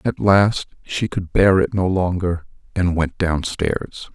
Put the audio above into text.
At last she could bear it no longer and went downstairs.